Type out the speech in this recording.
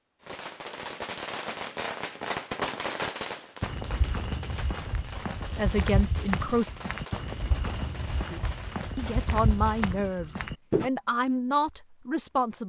As against encroachment. He gets on my nerves, and I'm not responsible.